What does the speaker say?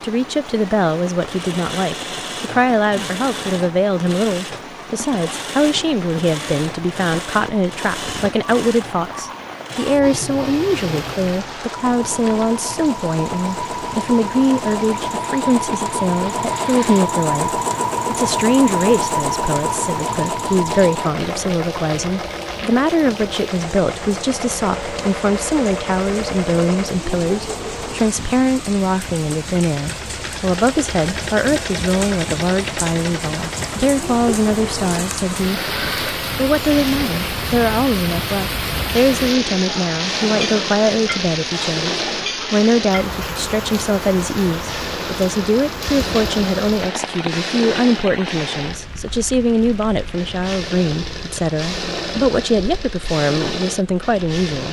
To reach up to the bell was what he did not like. To cry aloud for help would have availed him little. Besides, how ashamed would he have been to be found caught in a trap, like an outwitted fox? The air is so unusually clear, the clouds sail on so buoyantly, and from the green herbage a fragrance is exhaled that fills me with delight. It's a strange race, those poets, said the cook, who was very fond of soliloquizing. The matter of which it was built was just as soft, and formed similar towers and domes and pillars, transparent and wafting in the thin air, while above his head our earth was rolling like a large fiery ball. There falls another star, said he. But what does it matter? There are always enough left. There is the lieutenant now, who might go quietly to bed if he chose, where no doubt he could stretch himself at his ease. But does he do it? Poor Fortune had only executed a few unimportant commissions, such as saving a new bonnet from a shower of rain, etc. But what she had yet to perform was something quite unusual.